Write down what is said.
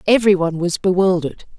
Everyone was bewildered.